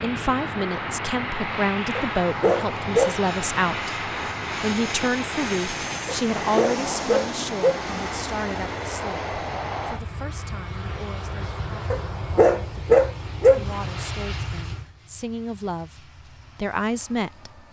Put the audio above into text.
In 5 minutes Kemp had grounded the boat and helped Mrs. Levice out. When he turned for Ruth, she had already sprung ashore and had started up the slope. For the first time the oars lay flat on the bottom of the boat. The water swayed to them, singing of love. Their eyes met.